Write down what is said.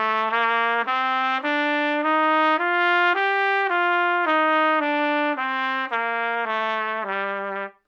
(no speech)